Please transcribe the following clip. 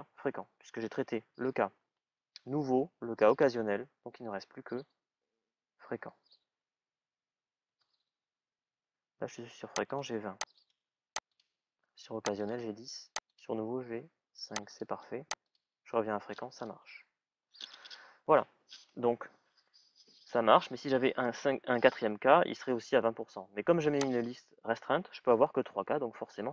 fréquent, puisque j'ai traité le cas nouveau, le cas occasionnel, donc il ne reste plus que fréquent. Là je suis sur fréquent, j'ai 20. Sur occasionnel, j'ai 10. Sur nouveau, j'ai 5. C'est parfait. Je reviens à fréquent, ça marche. Voilà. Donc, ça marche, mais si j'avais un quatrième cas, il serait aussi à 20%. Mais comme j'ai mis une liste restreinte, je peux avoir que 3 cas, donc forcément,